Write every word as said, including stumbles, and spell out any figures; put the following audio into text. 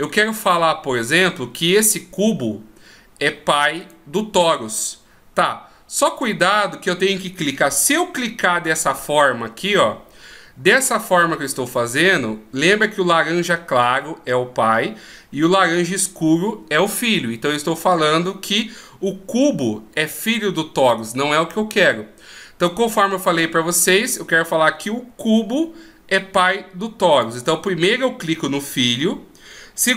Eu quero falar, por exemplo, que esse cubo é pai do torus. Tá, só cuidado que eu tenho que clicar. Se eu clicar dessa forma aqui, ó, dessa forma que eu estou fazendo, lembra que o laranja claro é o pai e o laranja escuro é o filho. Então eu estou falando que o cubo é filho do torus, não é o que eu quero. Então, conforme eu falei para vocês, eu quero falar que o cubo é pai do torus. Então, primeiro eu clico no filho.